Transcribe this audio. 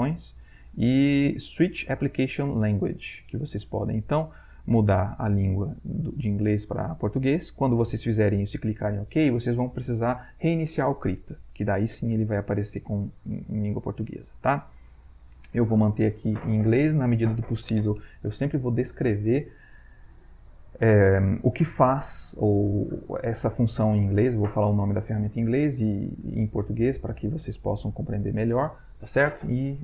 e Switch Application Language, que vocês podem então mudar a língua de inglês para português. Quando vocês fizerem isso e clicarem em OK, vocês vão precisar reiniciar o Krita, que daí sim ele vai aparecer em língua portuguesa, tá? Eu vou manter aqui em inglês, na medida do possível eu sempre vou descrever o que faz essa função em inglês. Eu vou falar o nome da ferramenta em inglês e em português para que vocês possam compreender melhor, tá certo? E